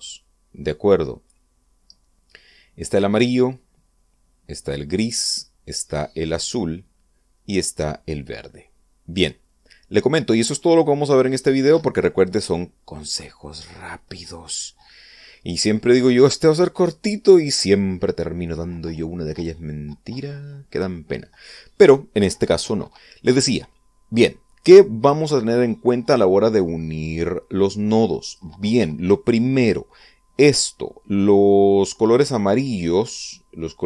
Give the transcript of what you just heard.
De acuerdo. Está el amarillo, está el gris, está el azul y está el verde. Bien, le comento, y eso es todo lo que vamos a ver en este video, porque recuerde, son consejos rápidos. Y siempre digo yo, este va a ser cortito, y siempre termino dando yo una de aquellas mentiras que dan pena. Pero en este caso no. Les decía, bien, ¿qué vamos a tener en cuenta a la hora de unir los nodos? Bien, lo primero, los colores amarillos,